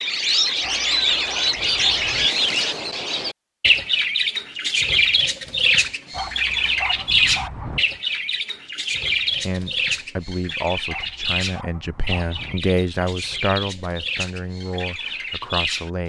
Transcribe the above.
And I believe also to China and Japan. Engaged, I was startled by a thundering roar across the lake.